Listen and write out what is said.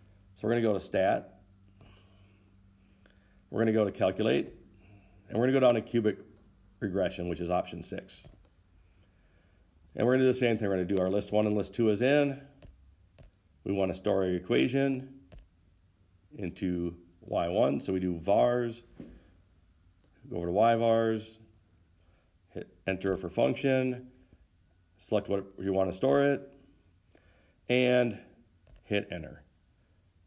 So we're going to go to Stat. We're going to go to Calculate. And we're going to go down to Cubic Regression, which is option 6. And we're going to do the same thing. We're going to do our list 1 and list 2 is in. We want to store our equation into Y1. So we do vars. Go over to yvars. Hit enter for function. Select what you want to store it. And hit enter.